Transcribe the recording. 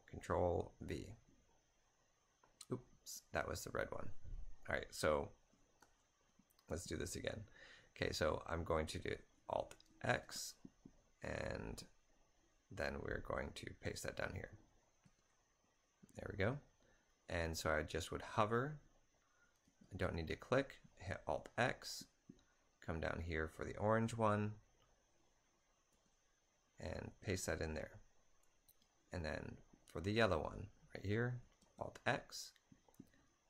Control V. Oops, that was the red one. All right, so let's do this again. Okay, so I'm going to do Alt X, and then we're going to paste that down here. There we go. And so I just would hover. I don't need to click, hit Alt X, come down here for the orange one, and paste that in there. And then for the yellow one, right here, Alt X,